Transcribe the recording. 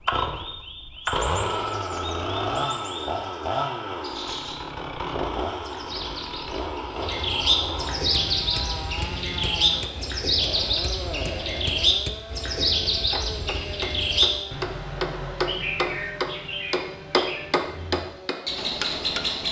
(no speech)